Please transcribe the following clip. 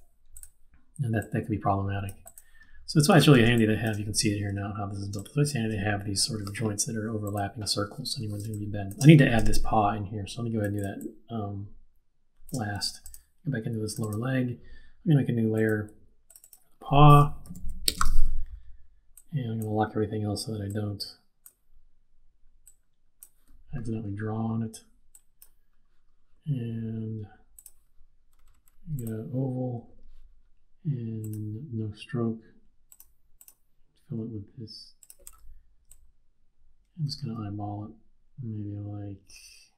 And that could be problematic. So that's why it's really handy to have, you can see it here now, how this is built. So it's handy to have these sort of joints that are overlapping circles. Anyone's going to be bent. I need to add this paw in here, so let me go ahead and do that last. Go back into this lower leg. I'm going to make a new layer paw. And I'm going to lock everything else so that I don't accidentally draw on it. And get an oval and no stroke. Fill it with this. I'm just going to eyeball it. Maybe like